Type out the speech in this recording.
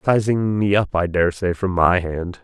sizing me up, I dare say, from my hand.